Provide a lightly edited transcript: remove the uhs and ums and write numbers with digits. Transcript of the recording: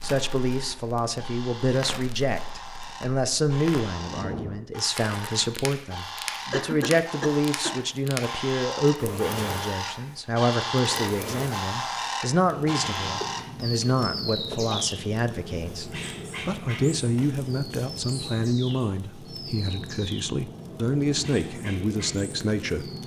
Such beliefs philosophy will bid us reject, unless some new line of argument is found to support them. But to reject the beliefs which do not appear open to any objections, however closely we examine them, is not reasonable, and is not what philosophy advocates. But I dare say you have mapped out some plan in your mind, he added courteously. Only a snake, and with a snake's nature,